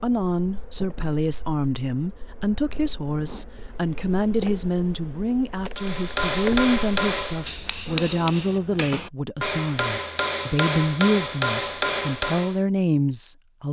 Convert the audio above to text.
Anon Sir Pelleas armed him, and took his horse, and commanded his men to bring after his pavilions and his stuff where the damsel of the lake would assign. Bade them yield them, and tell their names